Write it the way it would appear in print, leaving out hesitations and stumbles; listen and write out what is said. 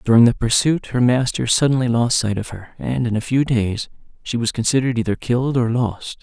During the pursuit, her master suddenly lost sight of her, and in a few days, she was considered either killed or lost.